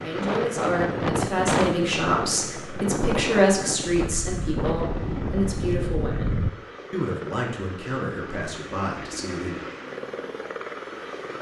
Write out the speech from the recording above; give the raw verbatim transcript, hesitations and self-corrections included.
I enjoy its art and its fascinating shops, its picturesque streets and people, and its beautiful women. We would have liked to encounter her passerby to see her.